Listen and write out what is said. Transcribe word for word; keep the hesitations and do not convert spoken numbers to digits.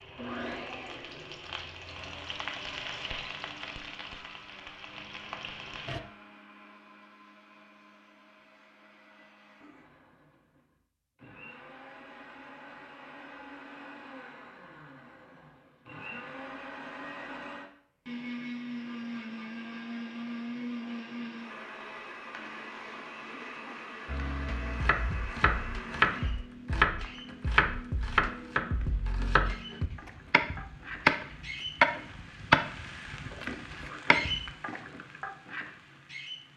(no speech)